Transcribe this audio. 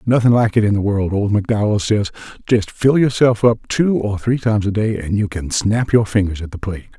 Nothing like it in the world. Old McDowell says, just fill yourself up 2 or 3 times a day and you can snap your fingers at the plague.